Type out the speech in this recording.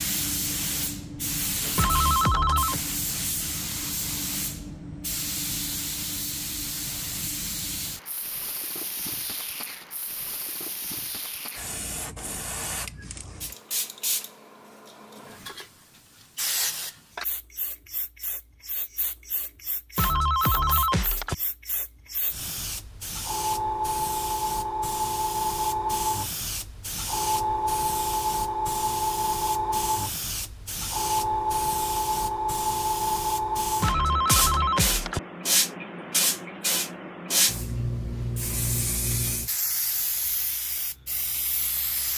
(no speech)